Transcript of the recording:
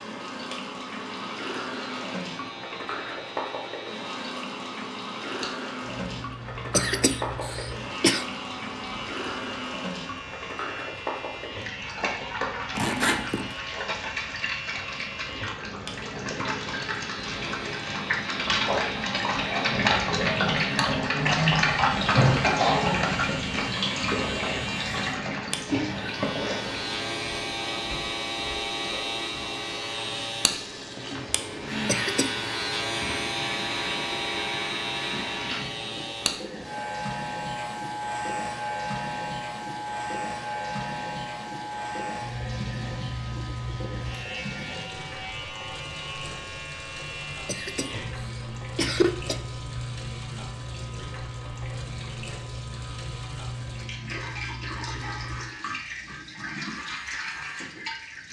(no speech)